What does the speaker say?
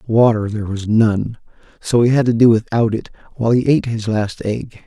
Water there was none, so he had to do without it while he ate his last egg.